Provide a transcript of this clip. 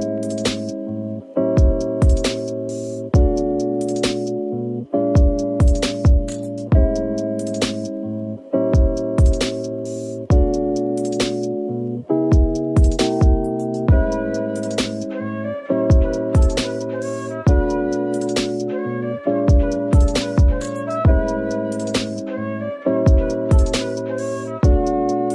(no speech)